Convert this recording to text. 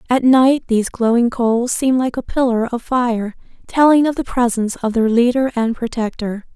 At night, these glowing coals seem like a pillar of fire, telling of the presence of their leader and protector.